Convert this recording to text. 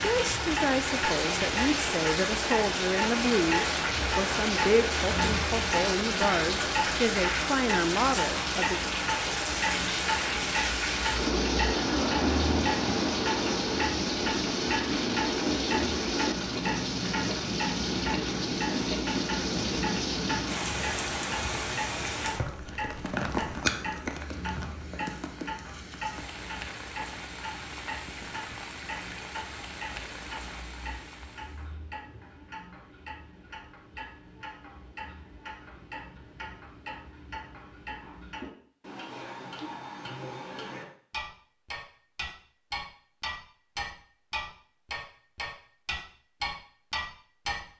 Just as I suppose that you'd say that a soldier in the blues, or some big hulking corporal in the guards, is a finer model of the